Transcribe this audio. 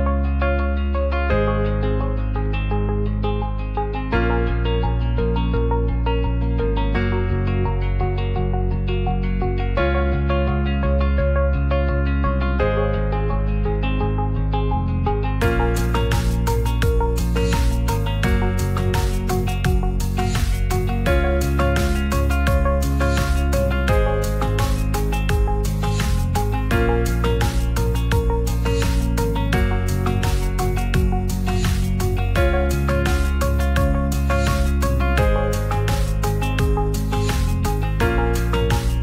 (no speech)